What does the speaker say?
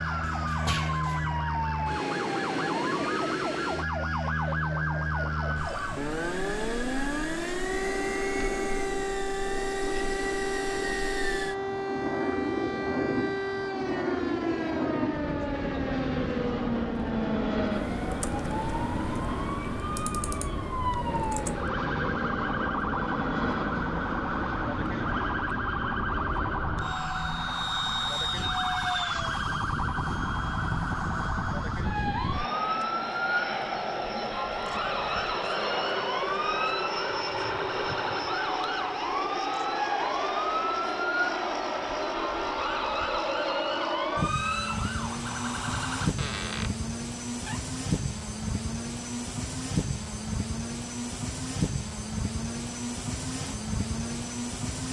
(no speech)